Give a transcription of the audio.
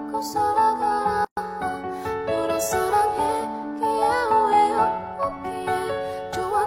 (no speech)